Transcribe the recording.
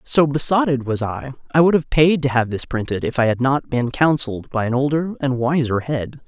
So besotted was I would have paid to have this printed if I had not been counseled by an older and wiser head.